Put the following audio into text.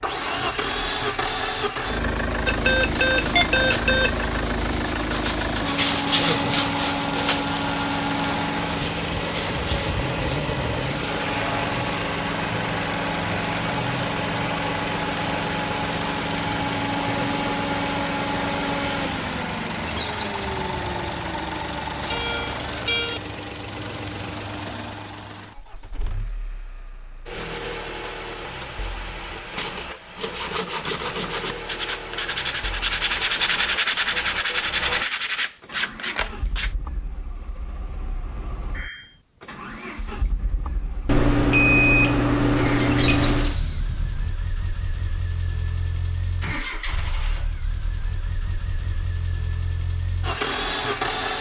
(no speech)